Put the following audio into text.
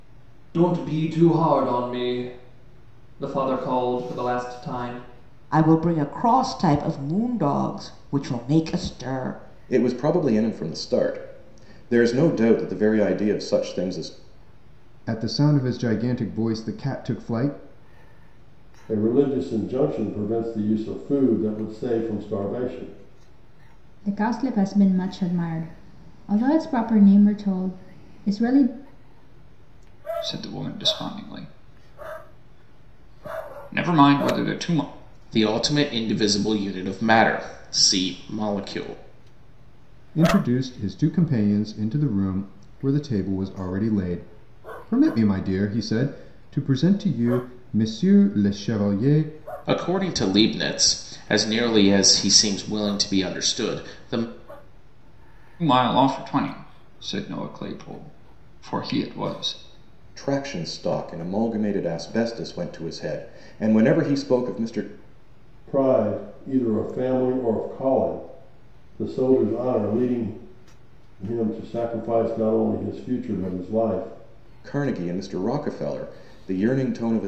Don't be too hard on me, the father called for the last time. I will bring a cross type of moon dogs, which will make a stir. It was probably in him from the start. There is no doubt that the very idea of such things is... At the sound of his gigantic voice, the cat took flight. A religious injunction prevents the use of food that would save from starvation. The cowslip has been much admired. Although its proper name, we're told, is really... said the woman despondingly. Never mind whether they're too much. The ultimate indivisible unit of matter. See molecule. Introduced his two companions into the room where the table was already laid. Permit me, my dear, he said, to present to you Monsieur le Chevalier. According to Leibniz, as nearly as he seems willing to be understood, the 2 mile off for 20, said Noah Claypole, for he it was. Traction stock and amalgamated asbestos went to his head, and whenever he spoke of Mr. Pride, either of family or of calling, the soldier's honor leading him to sacrifice not only his future but his life. Carnegie and Mr. Rockefeller, the yearning tone of